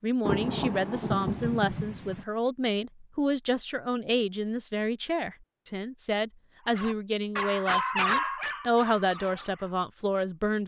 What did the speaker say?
Every morning she read the Psalms in lessons with her old maid, who was just her own age in this very chair. Tin said, as we were getting away last night, "Oh, how that doorstep of Aunt Flora's burned